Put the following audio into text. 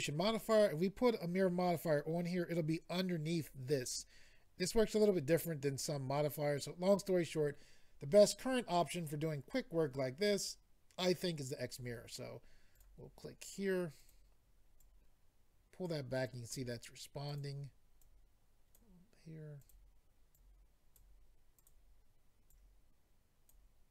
modifier. If we put a mirror modifier on here, it'll be underneath this. This works a little bit different than some modifiers. So long story short, the best current option for doing quick work like this, I think, is the X mirror. So we'll click here, pull that back, and you can see that's responding here.